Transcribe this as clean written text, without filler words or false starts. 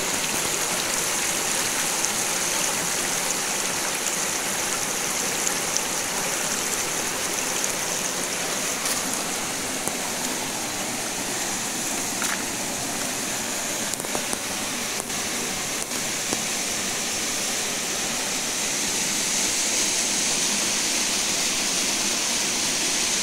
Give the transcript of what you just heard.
(no speech)